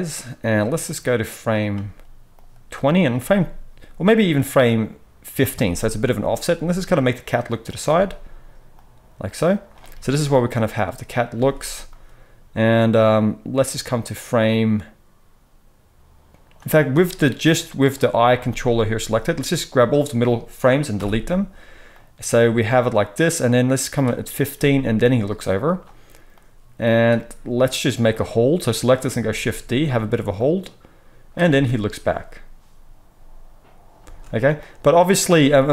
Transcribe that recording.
And let's just go to frame 20 and frame, or maybe even frame 15. So it's a bit of an offset, and let's just kind of make the cat look to the side, like so. So this is what we kind of have. The cat looks, and let's just come to frame. In fact, with the eye controller here selected, let's just grab all of the middle frames and delete them. So we have it like this, and then let's come at 15, and then he looks over. And let's just make a hold. So select this and go Shift D, have a bit of a hold, and then he looks back. Okay, but obviously